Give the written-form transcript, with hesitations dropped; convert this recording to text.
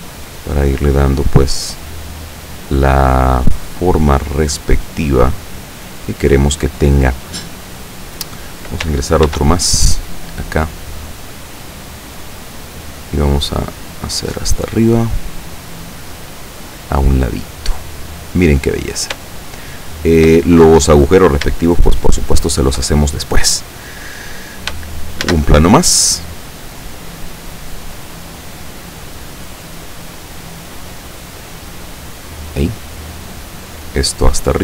para irle dando pues la forma respectiva que queremos que tenga. Vamos a ingresar otro más acá y vamos a hacer hasta arriba a un ladito. Miren qué belleza. Los agujeros respectivos pues por supuesto se los hacemos después. Un plano más. Ahí. Esto hasta arriba.